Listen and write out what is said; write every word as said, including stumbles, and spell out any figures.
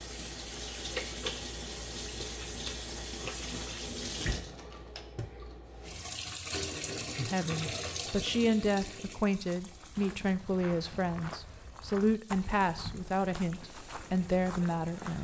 Heaven. But she and death, acquainted, meet tranquilly as friends, salute and pass without a hint, and there the matter ends.